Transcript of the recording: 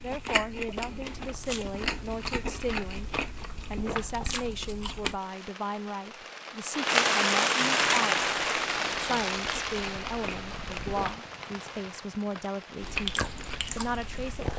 Therefore he had nothing to dissimulate nor to extenuate, and his assassinations were by divine right, the secret had not leaked out, science being an element of law. His face was more delicately tinted, but not a trace of